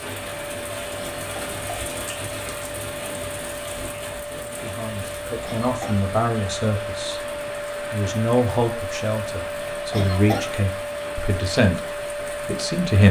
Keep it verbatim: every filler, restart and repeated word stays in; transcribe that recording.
Behind, cut one off from the barrier surface, there was no hope of shelter till the reach cape could descend. It seemed to him